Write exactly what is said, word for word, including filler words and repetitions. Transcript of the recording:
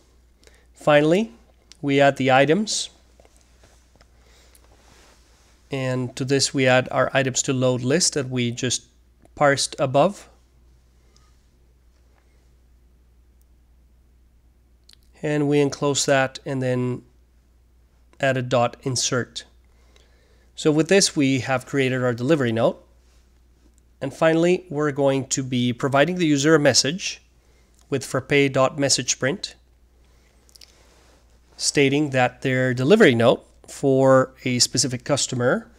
Finally, we add the items. And to this we add our items to load list that we just parsed above. And we enclose that and then add a dot insert. So with this we have created our delivery note. And finally we're going to be providing the user a message with frappe.messagePrint stating that their delivery note for a specific customer